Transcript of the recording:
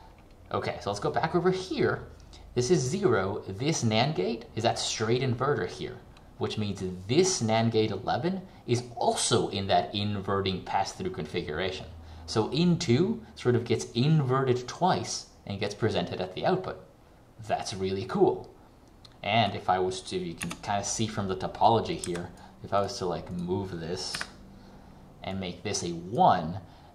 Okay, so let's go back over here. This is 0. This NAND gate is that straight inverter here, which means this NAND gate 11 is also in that inverting pass-through configuration. So in2 sort of gets inverted twice and gets presented at the output. That's really cool. And if I was to, you can kind of see from the topology here, if I was to like move this and make this a 1,